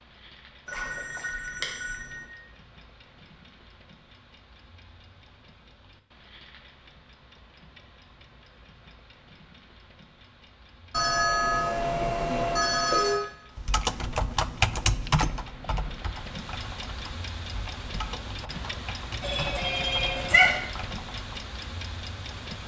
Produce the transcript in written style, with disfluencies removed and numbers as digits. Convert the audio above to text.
(no speech)